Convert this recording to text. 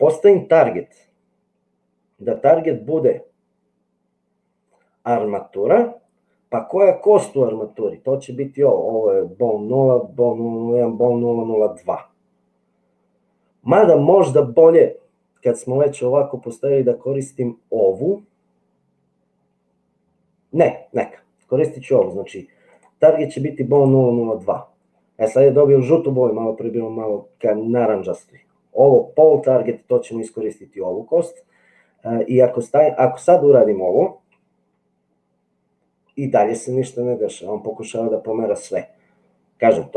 Postavim target, da target bude armatura, pa koja kost u armaturi, to će biti ovo je bol 0, bol 0,1, bol 0,02. Mada možda bolje, kad smo već ovako postavili, da koristim ovu. Ne, neka, koristit ću ovu, znači target će biti bol 0,02. Sad je dobio žutu boju, malo prije bilo malo naranđasto. Ovo pol target, to ćemo iskoristiti ovu kost. I ako sad uradim ovo, i dalje se ništa ne dešava, on pokušava da pomera sve. Kažem,